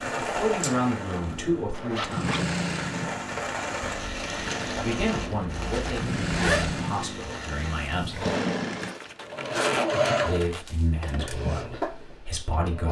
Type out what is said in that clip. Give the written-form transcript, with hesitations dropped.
floating around the room 2 or 3 times. I began to wonder what they could be doing in the hospital during my absence. Live in man's blood. His body